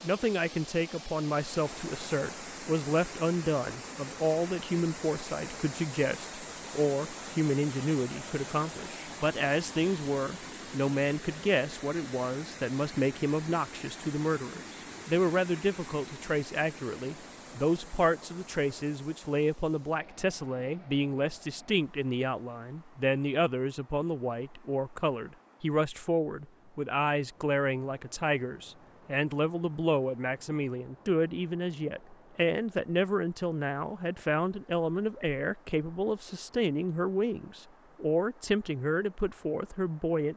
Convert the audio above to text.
Nothing I can take upon myself to assert was left undone of all that human foresight could suggest or human ingenuity could accomplish. But as things were, no man could guess what it was that must make him obnoxious to the murderers. They were rather difficult to trace accurately, those parts of the traces which lay upon the black tesselae being less distinct in the outline than the others upon the white or colored. He rushed forward, with eyes glaring like a tiger's, and leveled a blow at Maximilian, stood even as yet, and that never until now had found an element of air capable of sustaining her wings, or tempting her to put forth her buoyant